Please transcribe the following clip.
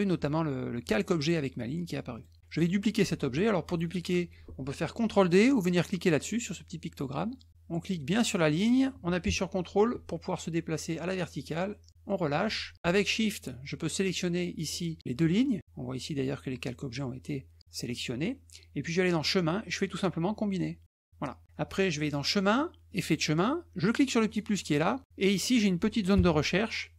notamment le calque objet avec ma ligne qui est apparu. Je vais dupliquer cet objet. Alors pour dupliquer, on peut faire CTRL-D ou venir cliquer là-dessus, sur ce petit pictogramme. On clique bien sur la ligne, on appuie sur CTRL pour pouvoir se déplacer à la verticale, on relâche. Avec SHIFT, je peux sélectionner ici les deux lignes. On voit ici d'ailleurs que les calques objets ont été sélectionnés. Et puis je vais aller dans Chemin, et je fais tout simplement Combiner. Voilà. Après je vais dans Chemin, Effet de chemin, je clique sur le petit plus qui est là, et ici j'ai une petite zone de recherche,